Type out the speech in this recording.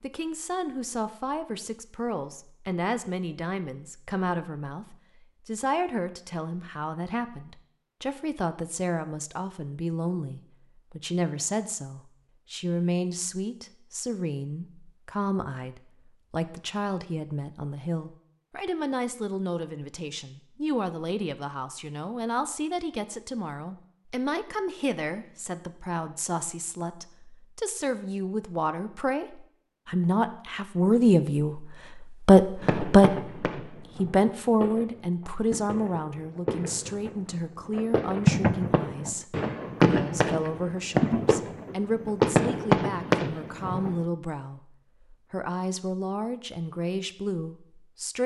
The king's son, who saw 5 or 6 pearls and as many diamonds come out of her mouth, desired her to tell him how that happened. Geoffrey thought that Sarah must often be lonely, but she never said so. She remained sweet, serene, calm-eyed, like the child he had met on the hill. Write him a nice little note of invitation. You are the lady of the house, you know, and I'll see that he gets it tomorrow. Am I come hither, said the proud, saucy slut, to serve you with water, pray? I'm not half worthy of you, but... He bent forward and put his arm around her, looking straight into her clear, unshrinking eyes. Gleams fell over her shoulders and rippled sleekly back from her calm little brow. Her eyes were large and grayish blue, straight